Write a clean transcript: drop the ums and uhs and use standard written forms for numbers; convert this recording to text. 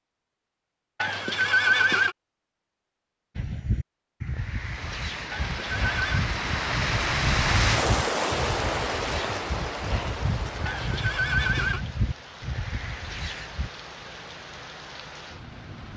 (no speech)